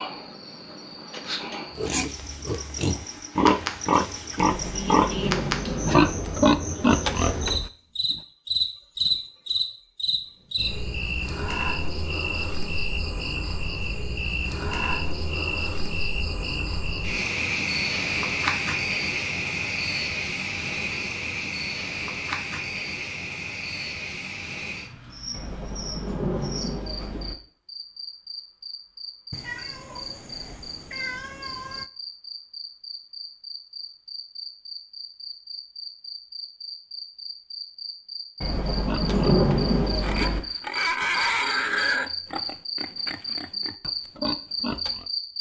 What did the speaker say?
(no speech)